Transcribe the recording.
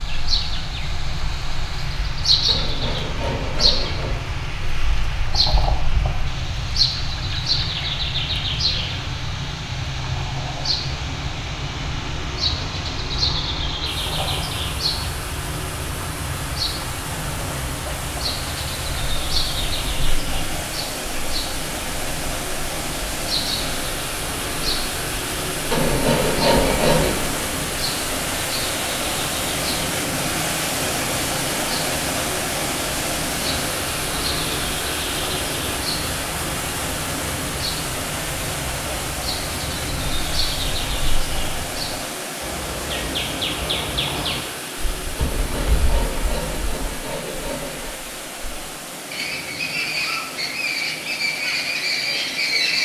(no speech)